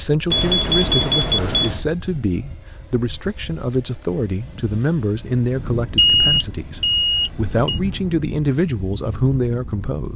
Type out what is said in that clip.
essential characteristic of the first is said to be the restriction of its authority to the members in their collective capacities, without reaching to the individuals of whom they are composed.